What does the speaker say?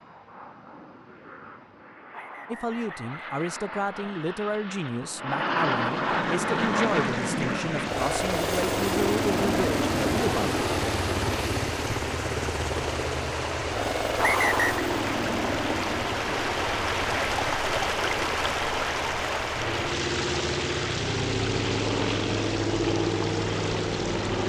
Highfalutin aristocratic literary genius Mac Allen is to enjoy the distinction of crossing the Great Missouri River Bridge in a wheelbarrow.